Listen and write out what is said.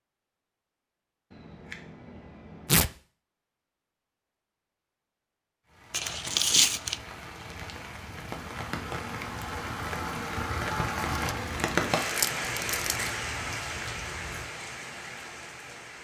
(no speech)